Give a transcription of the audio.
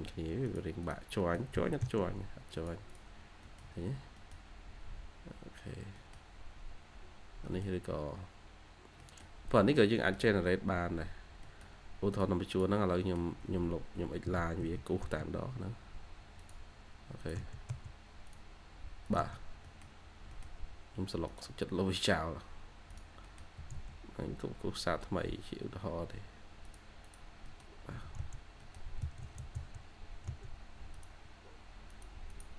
thì ring bạ choáng thế ok này có phần này cái những anh generate bàn này ô thon nằm chua nó là nhầm lục nhầm ít là vì cũ tạm đó nữa ok bà nhầm sẽ lọc sắp chất lôi chào anh cũng cố sát mày chịu đó thì